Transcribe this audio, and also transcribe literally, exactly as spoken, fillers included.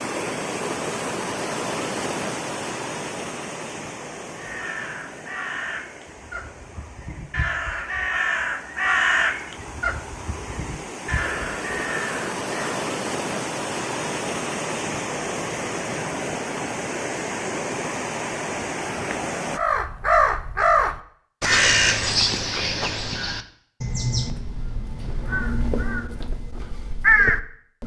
(no speech)